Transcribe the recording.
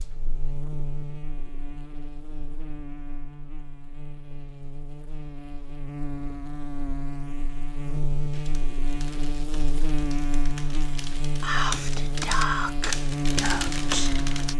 After Dark Note.